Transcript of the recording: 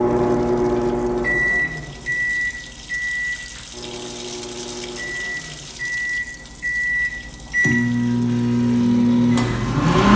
(no speech)